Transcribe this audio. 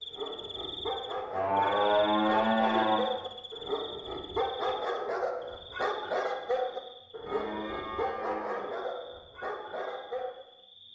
(no speech)